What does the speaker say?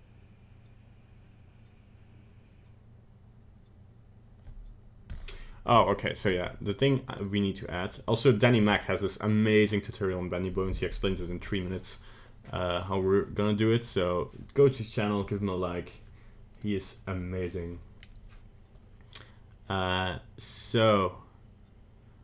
Oh, okay, so yeah, the thing we need to add... Also, Danny Mac has this amazing tutorial on Bendy Bones. He explains it in 3 minutes, how we're gonna do it. So go to his channel, give him a like. He is amazing. So